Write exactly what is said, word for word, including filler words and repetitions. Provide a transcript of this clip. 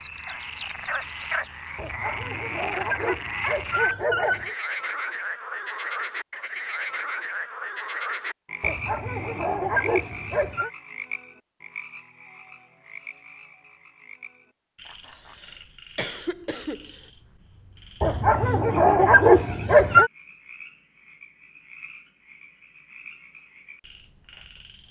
(no speech)